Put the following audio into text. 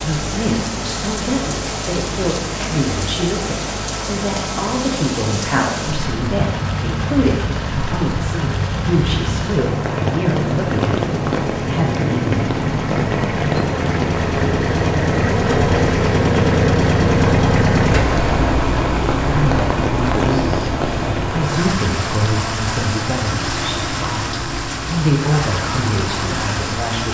Our friends say it feels really cheerful, so that all the people in power see that, including her own son, whom she spoiled by merely looking at him. Have a good evening. I do think Chloe's going to be better. The other creation of the flesh